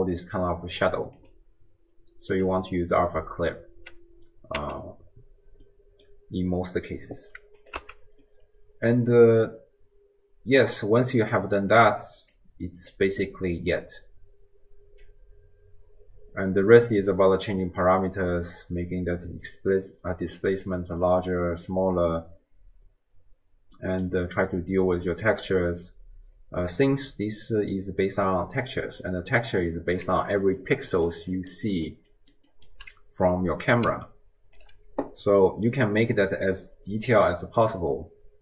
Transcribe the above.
this kind of shadow. So you want to use alpha clip in most cases. And yes, once you have done that, it's basically it. And the rest is about changing parameters, making the displacement larger, smaller, and try to deal with your textures. Since this is based on textures, and the texture is based on every pixels you see from your camera, so you can make that as detailed as possible.